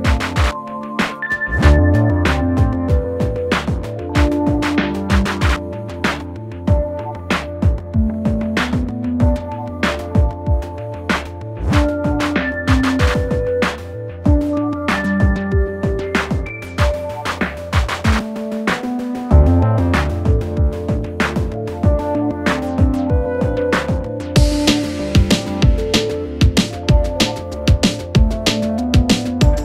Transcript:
(no speech)